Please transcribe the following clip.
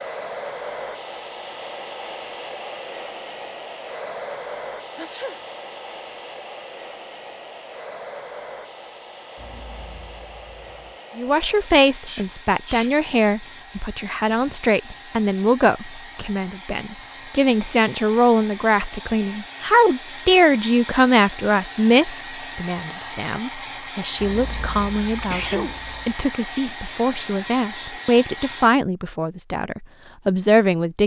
Bien sûr. You wash your face and spat down your hair and put your hat on straight, and then we'll go, commanded Ben, giving Scent a roll in the grass to clean him. How dared you come after us, miss? Demanded Sam, as she looked calmly about her and took a seat before she was asked, waved it defiantly before the Doubter, observing with